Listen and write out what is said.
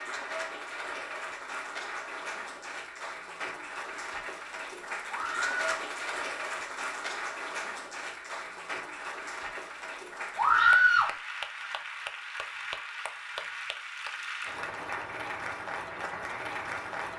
(no speech)